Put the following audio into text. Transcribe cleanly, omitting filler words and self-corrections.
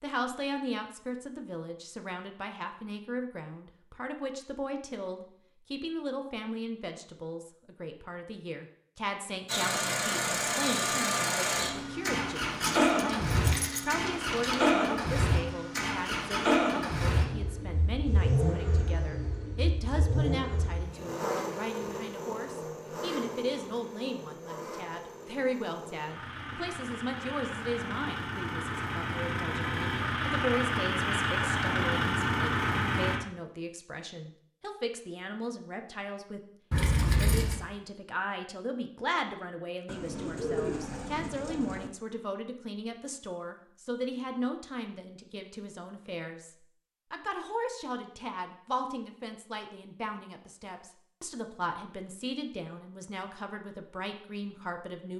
The house lay on the outskirts of the village, surrounded by half an acre of ground, part of which the boy tilled, keeping the little family in vegetables a great part of the year. Tad sank down to his feet and explained the terms of proudly escorting his mother to the stable. Tad observed that he had spent many nights putting together. It does put an appetite into a girl riding behind a horse, even if it is an old lame one, laughed Tad. Very well, Tad. The place is as much yours as it is mine, pleaded Mrs. Butler indulgently. But the boy's gaze was fixed steadily on his plate. He failed to note the expression. He'll fix the animals and reptiles with his great scientific eye till they'll be glad to run away and leave us to ourselves. Tad's early mornings were devoted to cleaning up the store, so that he had no time then to give to his own affairs. "I've got a horse!" shouted Tad, vaulting the fence lightly and bounding up the steps. Most of the plot had been seeded down and was now covered with a bright green carpet of new